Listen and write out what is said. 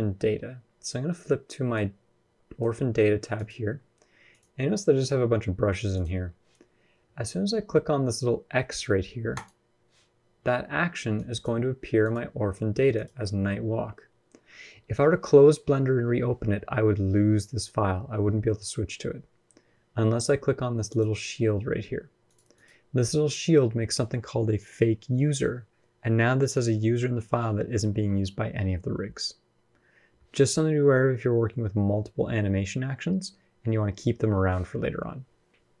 data. So I'm going to flip to my orphan data tab here. And notice that I just have a bunch of brushes in here. As soon as I click on this little X right here, that action is going to appear in my orphan data as Night Walk. If I were to close Blender and reopen it, I would lose this file. I wouldn't be able to switch to it unless I click on this little shield right here. This little shield makes something called a fake user, and now this has a user in the file that isn't being used by any of the rigs. Just something to be aware of if you're working with multiple animation actions and you want to keep them around for later on.